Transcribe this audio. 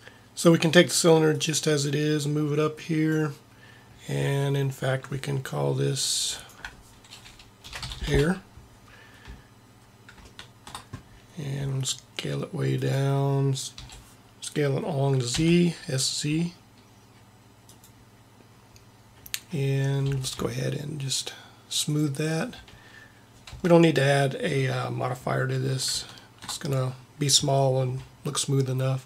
So we can take the cylinder just as it is, move it up here, and in fact we can call this air, and scale it way down, scale it along the Z, SZ, and let's go ahead and just smooth that. We don't need to add a modifier to this. It's going to be small and look smooth enough.